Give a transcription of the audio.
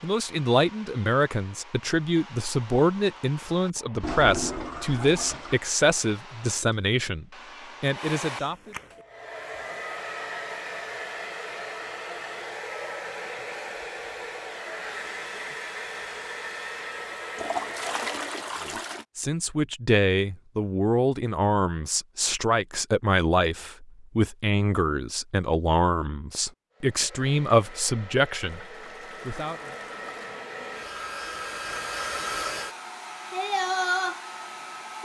The most enlightened Americans attribute the subordinate influence of the press to this excessive dissemination, and it is adopted. Since which day the world in arms strikes at my life with angers and alarms, extreme of subjection, without...